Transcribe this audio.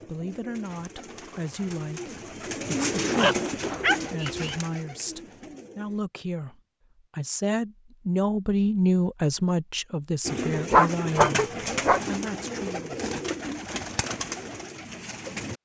Believe it or not, as you like. It's the truth, answered Myers. Now look here. I said nobody knew as much of this affair as I knew, and that's true.